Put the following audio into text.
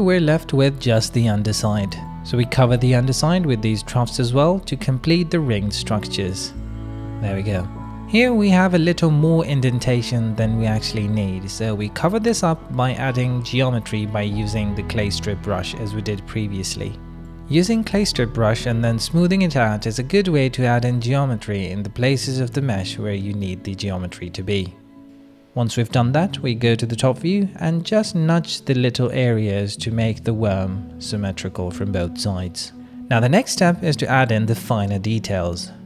We're left with just the underside. So we cover the underside with these troughs as well to complete the ringed structures. There we go. Here we have a little more indentation than we actually need, so we cover this up by adding geometry by using the clay strip brush as we did previously. Using clay strip brush and then smoothing it out is a good way to add in geometry in the places of the mesh where you need the geometry to be. Once we've done that, we go to the top view and just nudge the little areas to make the worm symmetrical from both sides. Now the next step is to add in the finer details.